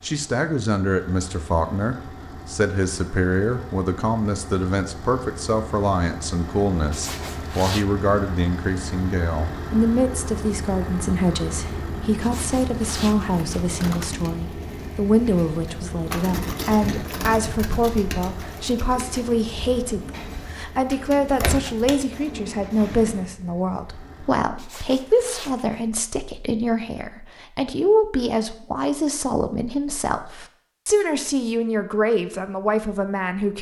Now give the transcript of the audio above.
"She staggers under it, Mr. Faulkner," said his superior, with a calmness that evinced perfect self-reliance and coolness, while he regarded the increasing gale. In the midst of these gardens and hedges, he caught sight of a small house of a single story, the window of which was lighted up. And as for poor people, she positively hated them, and declared that such lazy creatures had no business in the world. "Well, take this feather and stick it in your hair, and you will be as wise as Solomon himself." "Sooner see you in your grave than the wife of a man who